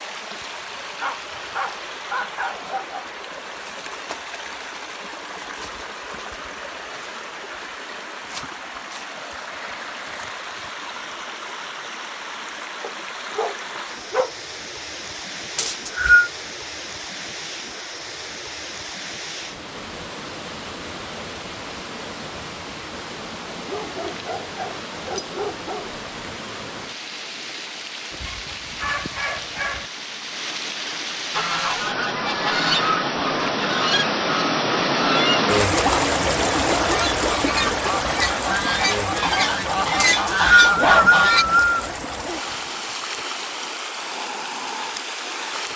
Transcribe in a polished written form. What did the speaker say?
(no speech)